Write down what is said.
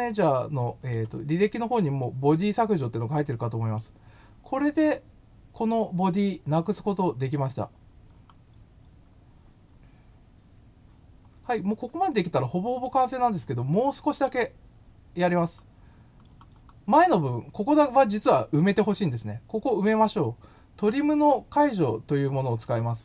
マネージャーの、履歴の方にもボディ削除っていうのが入ってるかと思います。これでこのボディなくすことできました。はい、もうここまでできたらほぼほぼ完成なんですけど、もう少しだけやります。前の部分、ここは実は埋めてほしいんですね。ここ埋めましょう。トリムの解除というものを使います。